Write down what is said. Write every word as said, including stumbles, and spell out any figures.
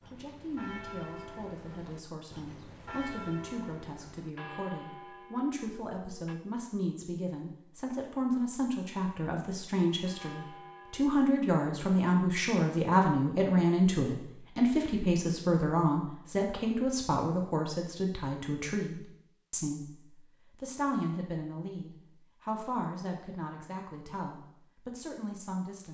Projecting details told of the Headless Horseman, most of them too grotesque to be recorded, one truthful episode must needs be given, since it forms an essential chapter of this strange history. Two hundred yards from the embouchure of the avenue it ran into it; and fifty paces further on, Zeb came to a spot where the horse had stood tied to a tree. The stallion had been in the lead. How far, Zeb could not exactly tell; but certainly some distance.